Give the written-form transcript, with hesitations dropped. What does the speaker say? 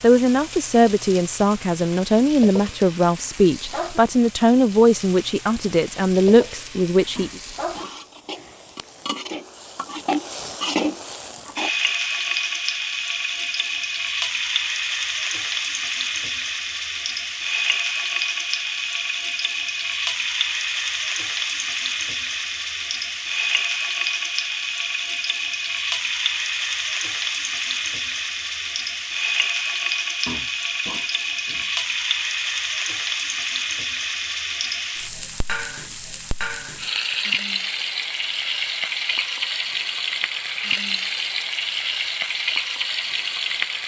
There was enough acerbity and sarcasm not only in the matter of Ralph's speech, but in the tone of voice in which he uttered it and the looks with which he...